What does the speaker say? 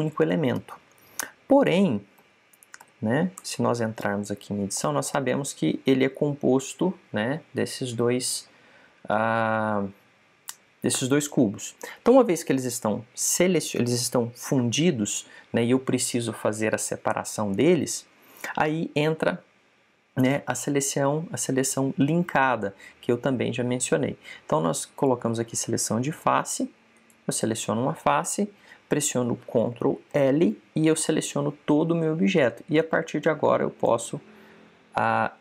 único elemento. Porém, né, se nós entrarmos aqui em edição, nós sabemos que ele é composto, né, desses dois cubos. Então, uma vez que eles estão fundidos, né, e eu preciso fazer a separação deles, aí entra, né, a seleção linkada, que eu também já mencionei. Então, nós colocamos aqui seleção de face, eu seleciono uma face, pressiono Ctrl L e eu seleciono todo o meu objeto. E a partir de agora eu posso